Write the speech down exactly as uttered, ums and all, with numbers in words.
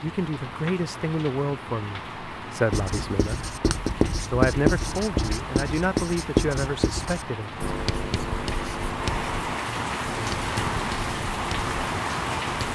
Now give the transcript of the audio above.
You can do the greatest thing in the world for me, said Labismena, though I have never told you, and I do not believe that you have ever suspected it.